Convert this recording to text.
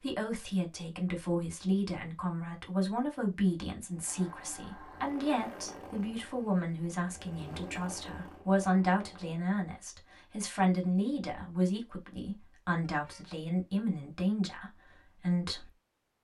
The oath he had taken before his leader and comrade was one of obedience and secrecy, and yet the beautiful woman who was asking him to trust her was undoubtedly in earnest. His friend and leader was equally, undoubtedly, in imminent danger, and